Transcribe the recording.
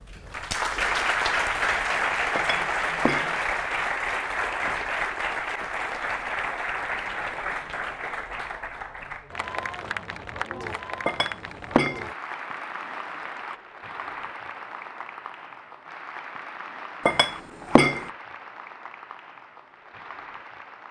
(no speech)